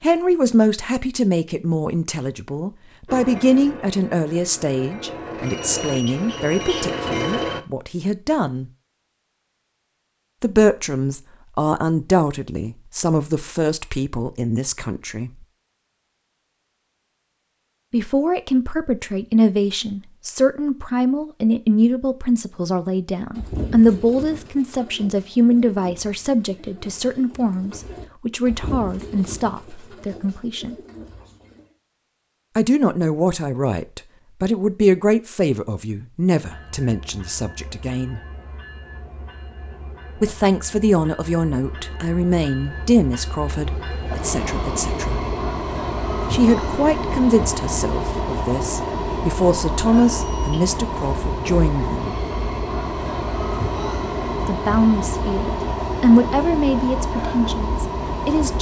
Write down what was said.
Henry was most happy to make it more intelligible by beginning at an earlier stage and explaining very particularly what he had done. The Bertrams are undoubtedly some of the first people in this country. Before it can perpetrate innovation, certain primal and immutable principles are laid down, and the boldest conceptions of human device are subjected to certain forms which retard and stop their completion. I do not know what I write, but it would be a great favour of you never to mention the subject again. With thanks for the honour of your note, I remain, dear Miss Crawford, etc., etc. She had quite convinced herself of this before Sir Thomas and Mr. Crawford joined them. The boundless field, and whatever may be its pretensions, it is